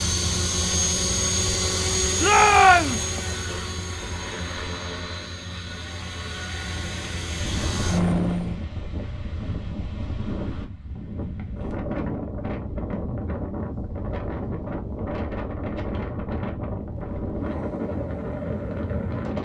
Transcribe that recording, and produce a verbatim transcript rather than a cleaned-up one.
(no speech)